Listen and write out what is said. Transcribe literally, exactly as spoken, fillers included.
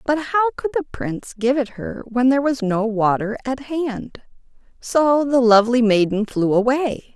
But how could the prince give it her when there was no water at hand? So the lovely maiden flew away.